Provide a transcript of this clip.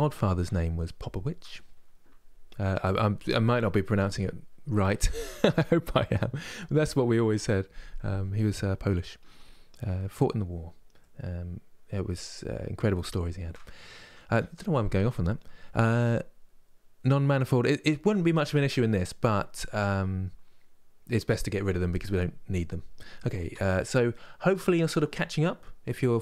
godfather's name was Popowich. I might not be pronouncing it right. I hope I am. But that's what we always said. He was Polish, fought in the war. It was incredible stories he had. I don't know why I'm going off on that. Non-manifold, it wouldn't be much of an issue in this, but it's best to get rid of them because we don't need them. Okay, so hopefully you're sort of catching up if you're